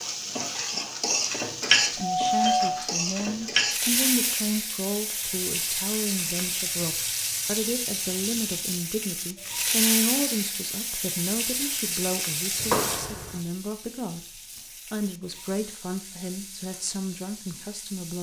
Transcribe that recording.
and shanty for men, and then the train crawled through a towering bench of rock, uttered it at the limit of indignity, when an ordinance was up that nobody should blow a whistle except a member of the guard, and it was great fun for him to have some drunken customer blow